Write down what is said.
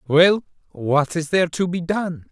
Well, what is there to be done?